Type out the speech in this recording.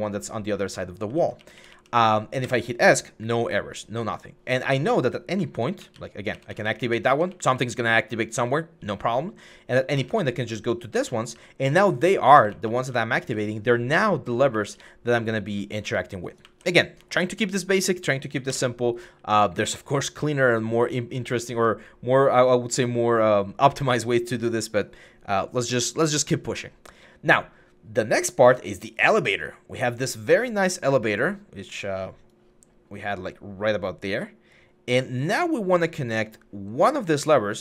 one that's on the other side of the wall. And if I hit ESC, no errors, no nothing. And I know that at any point, like again, I can activate that one. Something's going to activate somewhere, no problem. And at any point, I can just go to this ones. And now they are the ones that I'm activating. They're now the levers that I'm going to be interacting with. Again, trying to keep this basic, trying to keep this simple. There's, of course, cleaner and more interesting, or more, I would say, more optimized ways to do this. But let's just keep pushing. Now, the next part is the elevator. We have this very nice elevator, which we had like right about there. And now we want to connect one of these levers